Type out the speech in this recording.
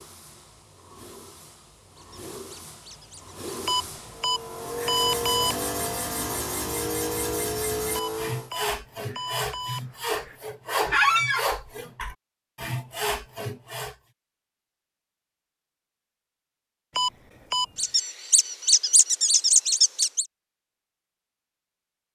(no speech)